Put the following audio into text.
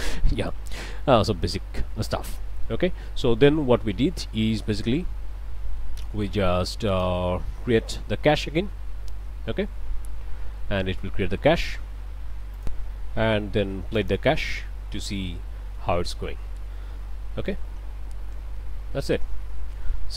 Yeah, some basic stuff. Okay, so then what we did is basically we just create the cache again. Okay, and it will create the cache and then play the cache to see how it's going. Okay, that's it.